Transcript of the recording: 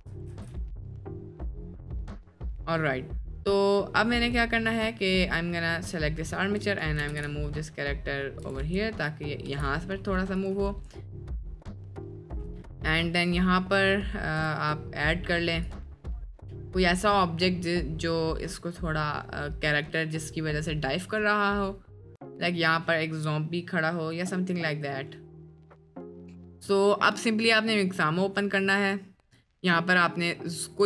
Alright, तो अब मैंने क्या करना है कि I am gonna select this armature and I am gonna move this character over here, ताकि यहाँ पर थोड़ा सा मूव हो। एंड देन यहाँ पर आप ऐड कर लें कोई ऐसा ऑब्जेक्ट जो इसको थोड़ा कैरेक्टर जिसकी वजह से डाइव कर रहा हो, लाइक यहाँ पर एक ज़ॉम्बी खड़ा हो या समथिंग लाइक दैट। सो अब सिंपली आपने मिक्सामो ओपन करना है। यहाँ पर आपने